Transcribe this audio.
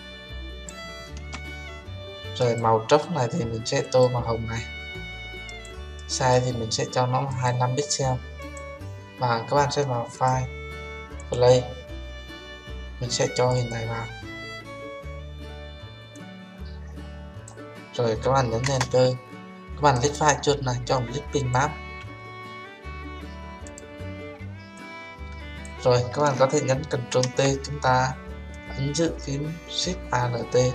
Rồi màu trống này thì mình sẽ tô màu hồng này. Size thì mình sẽ cho nó 25 pixel. Và các bạn sẽ vào file play, mình sẽ cho hình này vào, rồi các bạn nhấn enter. Các bạn click file chuột này, chọn clipping map, rồi các bạn có thể nhấn Ctrl T, chúng ta ấn giữ phím Shift Alt